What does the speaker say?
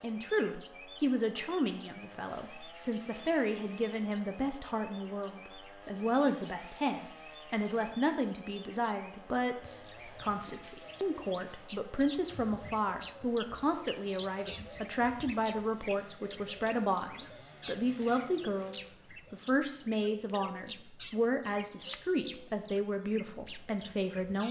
In truth, he was a charming young fellow, since the fairy had given him the best heart in the world, as well as the best head, and had left nothing to be desired but constancy. In court, but princes from afar, who were constantly arriving, attracted by the reports which were spread abroad. But these lovely girls, the first maids of honor, were as discreet as they were beautiful, and favored no